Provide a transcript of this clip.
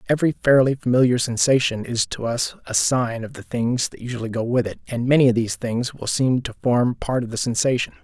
Every fairly familiar sensation is to us a sign of the things that usually go with it, and many of these things will seem to form part of the sensation.